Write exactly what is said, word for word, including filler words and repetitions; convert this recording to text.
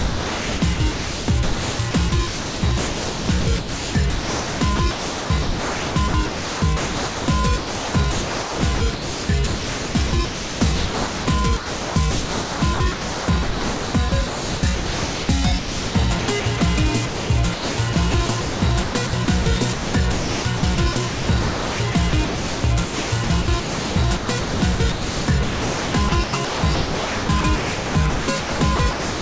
(no speech)